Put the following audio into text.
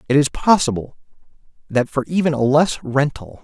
It is possible that for even a less rental